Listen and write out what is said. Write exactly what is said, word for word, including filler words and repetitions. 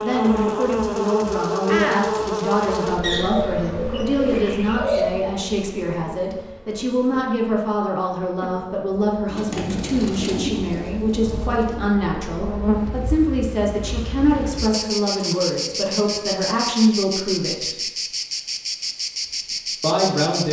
Then, according to the old drama, Lear asks his daughters about their love for him. Cordelia does not say, as Shakespeare has it, that she will not give her father all her love, but will love her husband too should she marry, which is quite unnatural, but simply says that she cannot express her love in words, but hopes that her actions will prove it. Five round